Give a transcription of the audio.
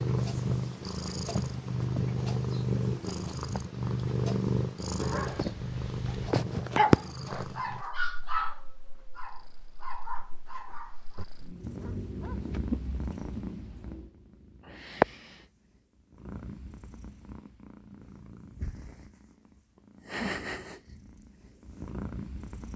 (no speech)